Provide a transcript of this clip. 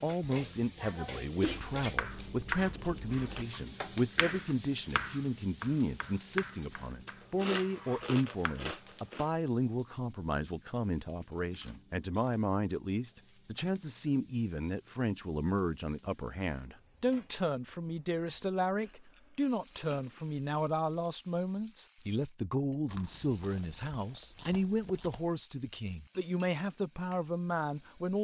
almost inevitably with travel, with transport communications, with every condition of human convenience insisting upon it, formally or informally, a bilingual compromise will come into operation. And to my mind, at least, the chances seem even that French will emerge on the upper hand. Don't turn from me, dearest Alaric. Do not turn from me now at our last moments. He left the gold and silver in his house, and he went with the horse to the king. That you may have the power of a man when all